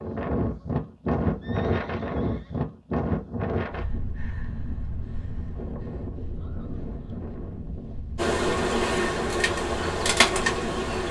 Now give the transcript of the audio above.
(no speech)